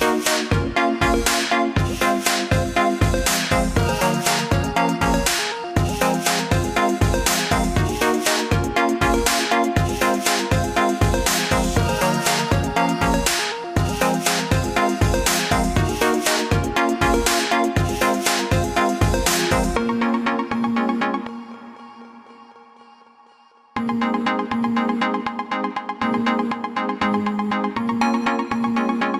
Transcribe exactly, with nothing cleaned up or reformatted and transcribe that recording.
(no speech)